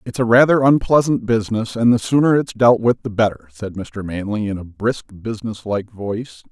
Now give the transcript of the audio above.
"It's a rather unpleasant business, and the sooner it's dealt with, the better," said Mr. Manley in a brisk, businesslike voice.